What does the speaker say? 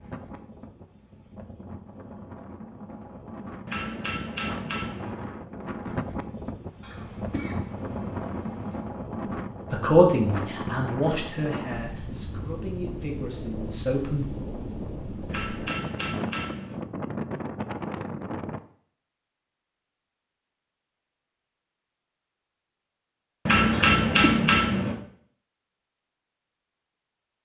Accordingly, Anne washed her hair, scrubbing it vigorously with soap and water.